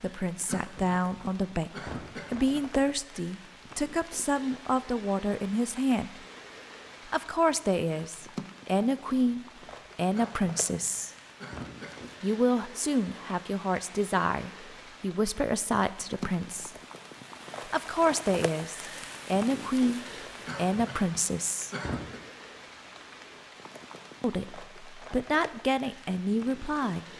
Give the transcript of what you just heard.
The prince sat down on the bank, and being thirsty, took up some of the water in his hand. Of course there is, and a queen, and a princess. You will soon have your heart's desire, he whispered aside to the prince. Of course there is, and a queen, and a princess. But not getting any reply,